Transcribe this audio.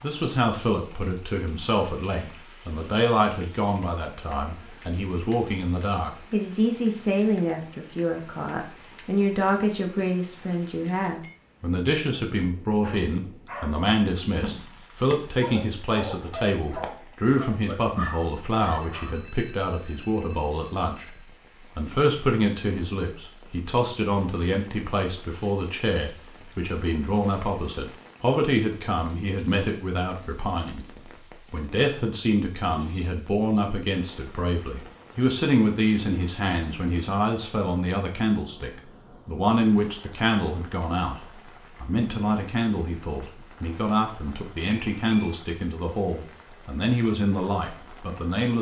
This was how Philip put it to himself at length, and the daylight had gone by that time, and he was walking in the dark. It is easy sailing after you are caught, and your dog is your greatest friend you have. When the dishes had been brought in, and the man dismissed, Philip, taking his place at the table, drew from his buttonhole the flour which he had picked out of his water bowl at lunch, and first putting it to his lips, he tossed it on to the empty place before the chair, which had been drawn up opposite. Poverty had come, he had met it without repining. When death had seemed to come, he had borne up against it bravely. He was sitting with these in his hands when his eyes fell on the other candlestick, the one in which the candle had gone out. I meant to light a candle, he thought, and he got up and took the empty candlestick into the hall, and then he was in the light, but the nameless